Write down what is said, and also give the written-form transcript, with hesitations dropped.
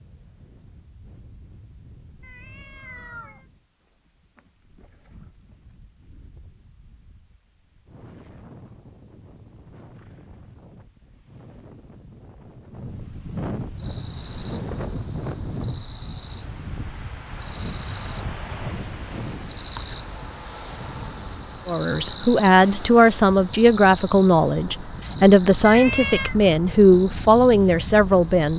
Who add to our sum of geographical knowledge, and of the scientific men who, following their several bents,